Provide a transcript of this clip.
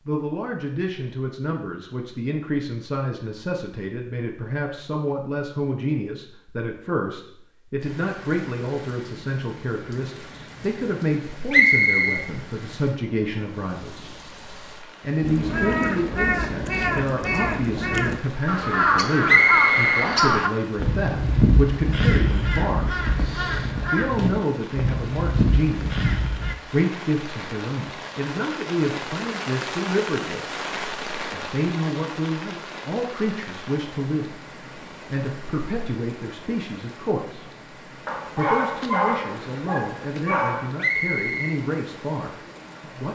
Though the large addition to its numbers which the increase in size necessitated made it perhaps somewhat less homogeneous than at first, it did not greatly alter its essential characteristics. They could have made poison their weapon for the subjugation of rivals. And in these orderly insects there are obviously a capacity for labor, and cooperative labor at that, which could carry them far. We all know that they have a marked genius, great gifts of their own. It is not that we have planned this deliberately. They know what we're like. All creatures wish to live, and to perpetuate their species, of course. But those two wishes alone evidently do not carry any race far. What